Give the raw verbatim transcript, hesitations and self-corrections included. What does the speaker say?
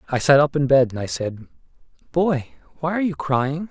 I sat up in bed and I said, "Boy, why are you crying?"